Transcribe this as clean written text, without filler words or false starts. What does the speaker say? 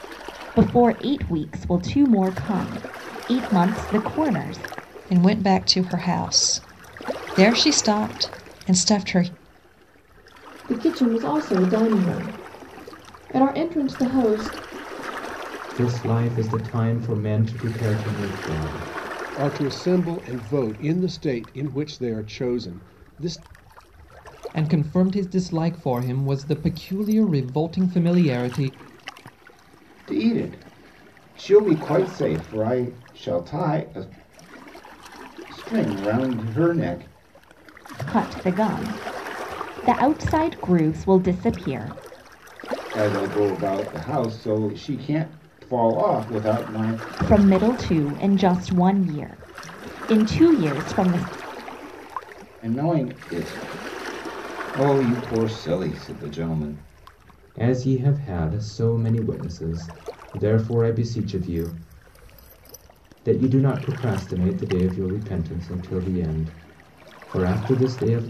Before 8 weeks will 2 more come, 8 months the corners, and went back to her house. There she stopped and stuffed her. The kitchen was also a dining room. At our entrance, the host. This life is the time for men to prepare to meet God. Are to assemble and vote in the state in which they are chosen. And confirmed his dislike for him was the peculiar revolting familiarity to eat it. She'll be quite safe, for I shall tie a string round her neck. Cut the gun. The outside grooves will disappear. As I go about the house so she can't fall off without my... From middle to in just 1 year. In 2 years from the... And knowing it... Oh, you poor silly, said the gentleman. As ye have had so many witnesses, therefore I beseech of you, that ye do not procrastinate the day of your repentance until the end. For after this day of